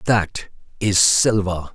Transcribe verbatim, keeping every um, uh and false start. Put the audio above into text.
That is silver.